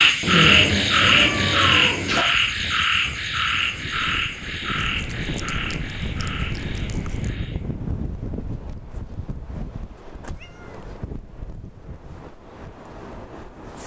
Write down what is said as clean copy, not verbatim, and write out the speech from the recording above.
(no speech)